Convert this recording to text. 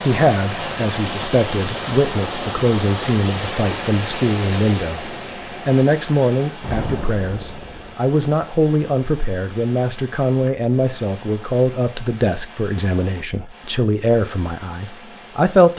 He had, as we suspected, witnessed the closing scene of the fight from the schoolroom window, and the next morning, after prayers, I was not wholly unprepared when Master Conway and myself were called up to the desk for examination. Chilly air from my eye. I felt